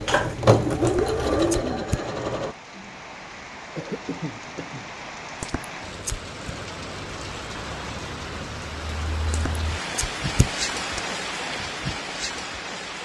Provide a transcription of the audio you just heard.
(no speech)